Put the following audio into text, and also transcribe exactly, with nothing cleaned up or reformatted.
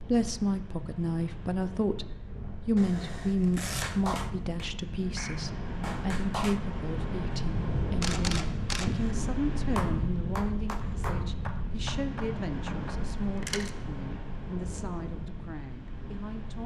Bless my pocket knife, but I thought you meant we m might be dashed to pieces and incapable of eating any more. Making a sudden turn in the winding passage, he showed the adventurers a small opening in the side of the crag behind Tom.